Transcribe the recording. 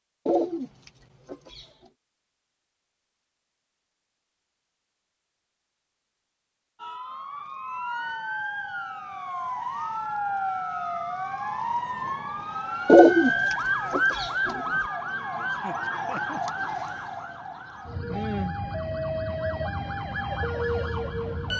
(no speech)